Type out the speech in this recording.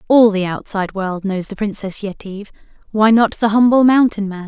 All the outside world knows the Princess Yetive. Why not the humble mountain man?